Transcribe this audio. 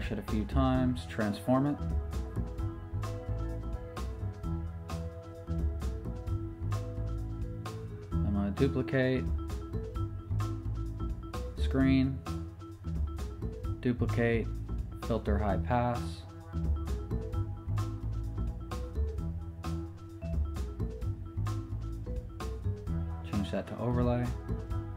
it a few times, transform it. I'm going to duplicate, screen, duplicate, filter high pass. Change that to overlay.